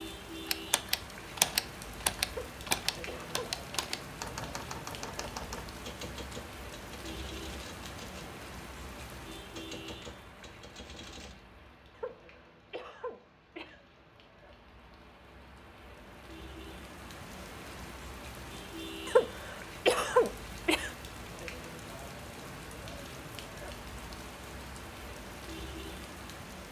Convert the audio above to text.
(no speech)